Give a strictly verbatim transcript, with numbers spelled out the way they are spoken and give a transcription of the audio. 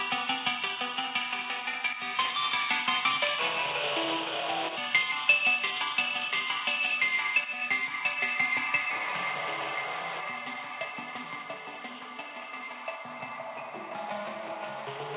(no speech)